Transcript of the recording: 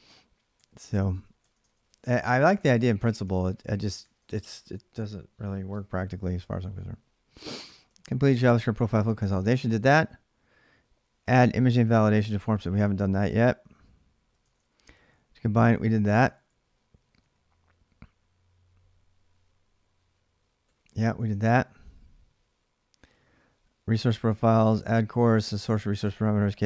So I like the idea in principle. It doesn't really work practically as far as I'm concerned. Complete JavaScript profile flow consolidation. Did that. Add imaging validation to forms. So we haven't done that yet. To combine it, we did that. Yeah, we did that. Resource profiles, add cores to source resource parameters.